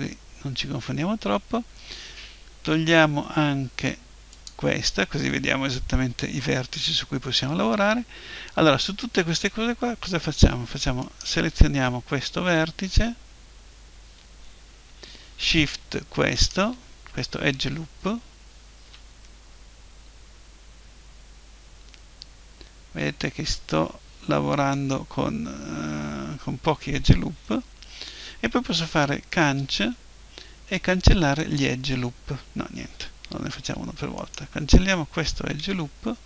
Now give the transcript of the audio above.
non ci confondiamo troppo. Togliamo anche questa, così vediamo esattamente i vertici su cui possiamo lavorare. Allora, su tutte queste cose qua cosa facciamo? Selezioniamo questo vertice, shift questo edge loop, vedete che sto lavorando con pochi edge loop, e poi posso fare canc e cancellare gli edge loop. No, niente, non ne facciamo uno per volta. Cancelliamo questo edge loop